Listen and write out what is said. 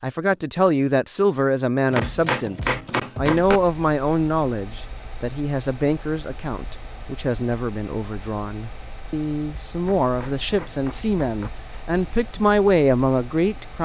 I forgot to tell you that Silver is a man of substance. I know of my own knowledge that he has a banker's account, which has never been overdrawn. Some more of the ships and seamen, and picked my way among a great crowd